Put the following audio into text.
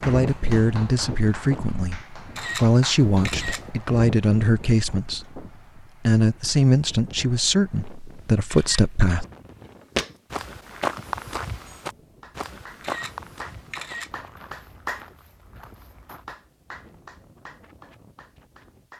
The light appeared and disappeared frequently, while as she watched, it glided under her casements, and at the same instant she was certain that a footstep passed.